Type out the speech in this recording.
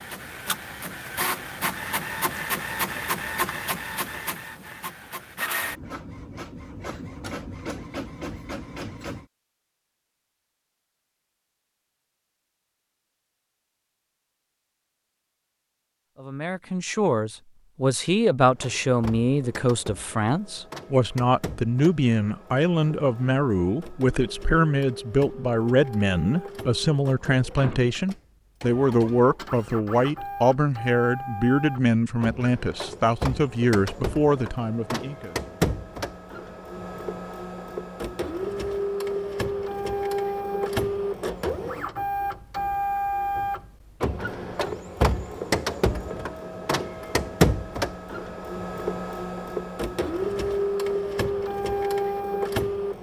Of American shores, was he about to show me the coast of France? Was not the Nubian island of Meru, with its pyramids built by red men, a similar transplantation? They were the work of the white, auburn-haired, bearded men from Atlantis, thousands of years before the time of the Incas.